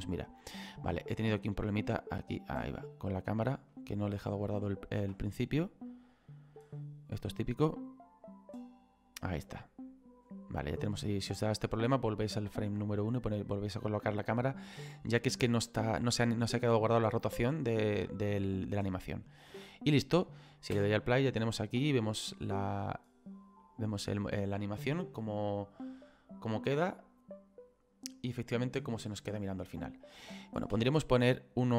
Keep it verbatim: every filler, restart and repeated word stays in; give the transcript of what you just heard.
Pues mira, vale, he tenido aquí un problemita, aquí, ahí va, con la cámara, que no le he dejado guardado el, el principio. Esto es típico. Ahí está. Vale, ya tenemos ahí. Si os da este problema, volvéis al frame número uno y ponéis, volvéis a colocar la cámara, ya que es que no está, no se ha, no se ha quedado guardado la rotación de, de, de la animación. Y listo. Si le doy al play, ya tenemos aquí, vemos la, vemos el, la animación, como, como queda. Y efectivamente cómo se nos queda mirando al final. Bueno, podríamos poner uno